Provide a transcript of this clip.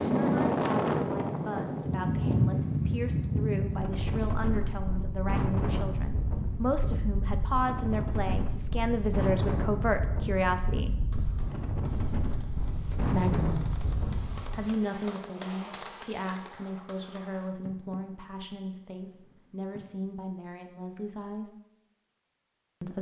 Murmurs followed like a buzz about the hamlet, pierced through by the shrill undertones of the wrangling children, most of whom had paused in their play to scan the visitors with covert curiosity. Magdalene, have you nothing to say to me? He asked, coming closer to her with an imploring passion in his face, never seen by Mary and Leslie's eyes.